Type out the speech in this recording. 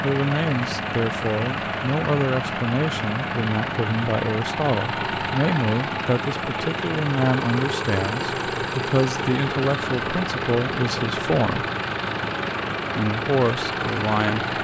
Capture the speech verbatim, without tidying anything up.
There remains, therefore, no other explanation than that given by Aristotle, namely, that this particular man understands, because the intellectual principle is his form. And the horse, or lion,